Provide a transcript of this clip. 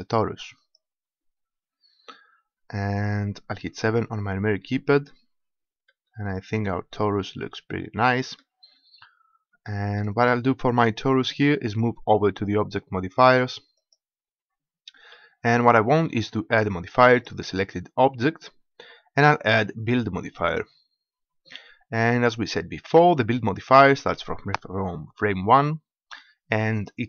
Taurus. And I'll hit 7 on my numeric keypad, and I think our Taurus looks pretty nice. And what I'll do for my Taurus here is move over to the object modifiers, and what I want is to add a modifier to the selected object, and I'll add build modifier. And as we said before, the build modifier starts from frame 1, and it